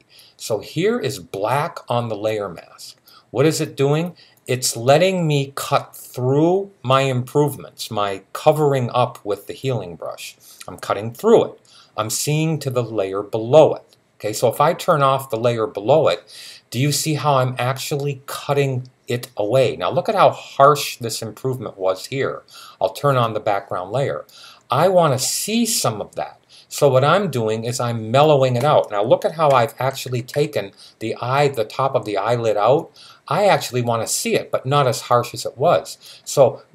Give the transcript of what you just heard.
So here is black on the layer mask. What is it doing? It's letting me cut through my improvements, my covering up with the healing brush. I'm cutting through it. I'm seeing to the layer below it. Okay, so if I turn off the layer below it, do you see how I'm actually cutting it away? Now look at how harsh this improvement was here. I'll turn on the background layer. I want to see some of that. So what I'm doing is I'm mellowing it out. Now look at how I've actually taken the top of the eyelid out. I actually want to see it, but not as harsh as it was. So